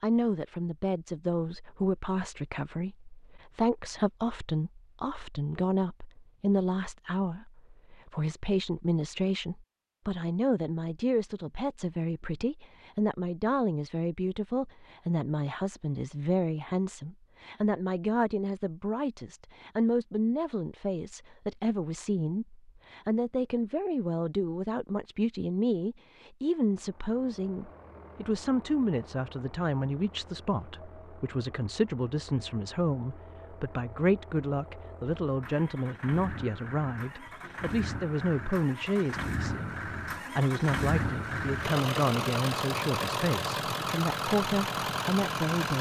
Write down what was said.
I know that from the beds of those who were past recovery, thanks have often gone up in the last hour for his patient ministration. But I know that my dearest little pets are very pretty, and that my darling is very beautiful, and that my husband is very handsome, and that my guardian has the brightest and most benevolent face that ever was seen, and that they can very well do without much beauty in me, even supposing— It was some 2 minutes after the time when he reached the spot, which was a considerable distance from his home, but by great good luck the little old gentleman had not yet arrived. At least there was no pony chaise to be seen, and it was not likely that he had come and gone again in so short a space from that quarter and that very day.